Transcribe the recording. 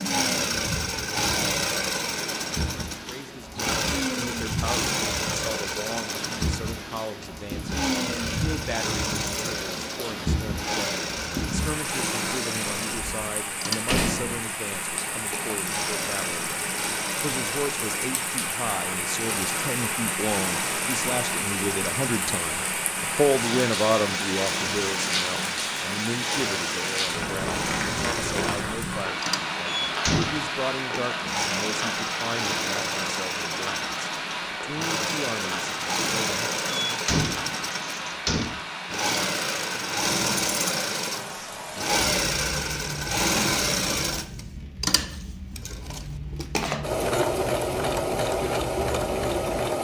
Columns advancing, field batteries and exploring the skirmish. Skirmishers were driven in on either side, and the mighty Southern advance was coming forward in full battle. Clifford's horse was 8 feet high, and his sword was 10 feet long. He slashed at me with it 100 times. A cold wind of autumn blew off the hills and mountains, and the moon quivered as they lay on the ground. Thomas allowed no fire to be light. It was brought in darkness, and those who could climb it wrapped themselves in blankets. Between the two armies,